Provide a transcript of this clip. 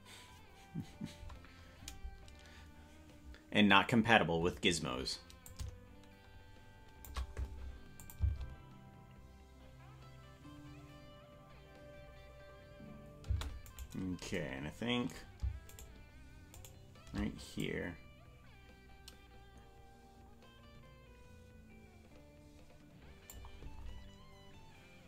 And not compatible with gizmos. Okay, and I think right here.